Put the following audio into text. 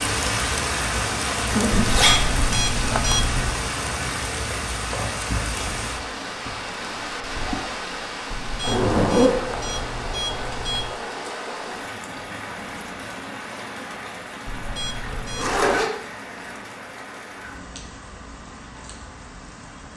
(no speech)